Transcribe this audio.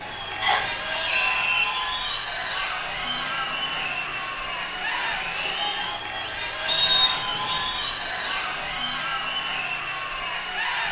(no speech)